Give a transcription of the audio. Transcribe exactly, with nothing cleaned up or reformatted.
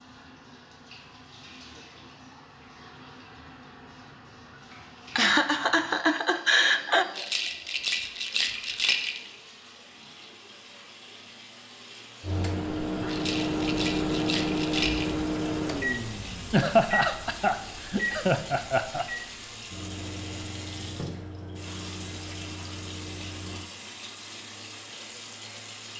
(no speech)